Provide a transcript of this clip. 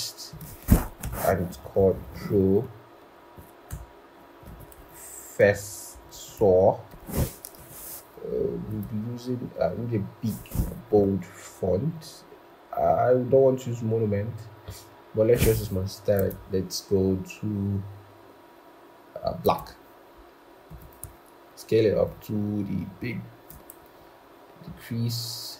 and it's called Professor. We'll be using with a big bold font. I don't want to use Monument, but let's just use my style. Let's go to black. Scale it up to the big, decrease